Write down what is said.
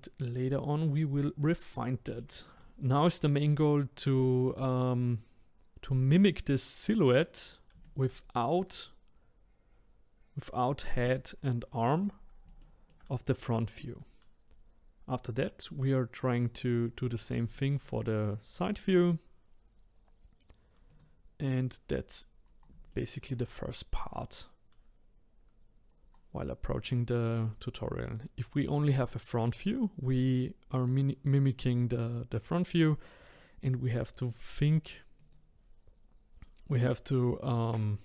later on we will refine that. Now is the main goal to mimic this silhouette without head and arm of the front view. After that, we are trying to do the same thing for the side view. And that's basically the first part while approaching the tutorial. If we only have a front view, we are mimicking the front view, and we have to think, we have to